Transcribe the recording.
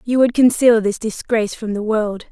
You would conceal this disgrace from the world.